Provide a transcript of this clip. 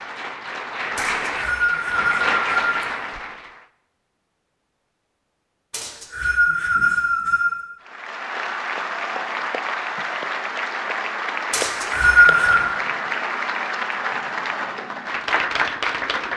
(no speech)